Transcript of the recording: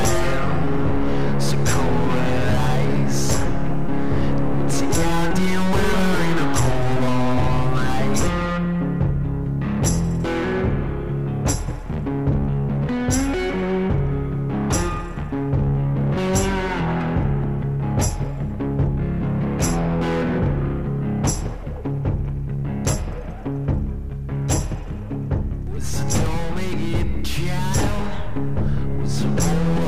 (no speech)